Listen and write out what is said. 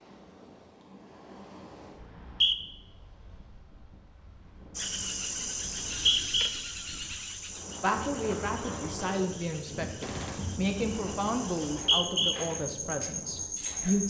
Bathory rapidly silently inspected, making profound gold out of the august presence. You